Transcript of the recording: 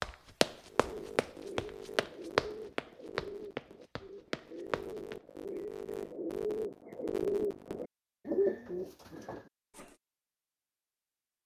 (no speech)